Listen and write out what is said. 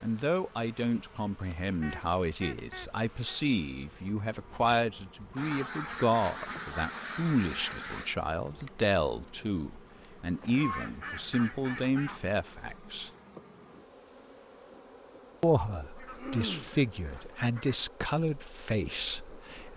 And though I don't comprehend how it is, I perceive you have acquired a degree of regard for that foolish little child, Adele, too, and even for simple Dame Fairfax. For her disfigured and discoloured face,